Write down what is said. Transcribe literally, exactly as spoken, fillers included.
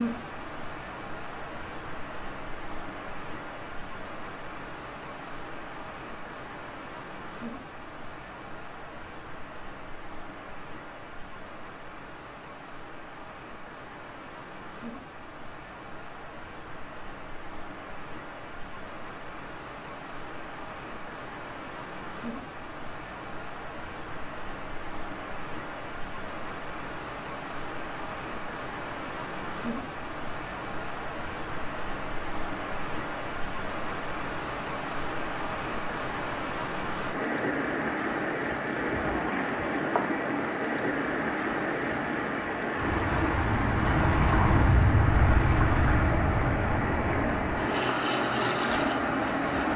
(no speech)